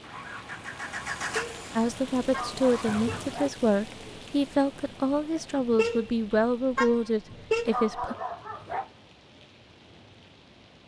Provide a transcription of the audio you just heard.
As the rabbit stood amidst of his work, he felt that all his troubles would be well rewarded if his